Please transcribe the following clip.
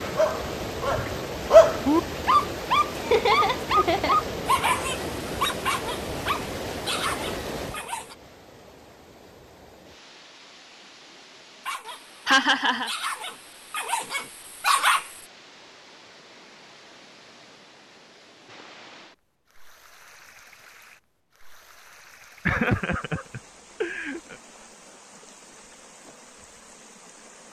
Ha ha ha ha.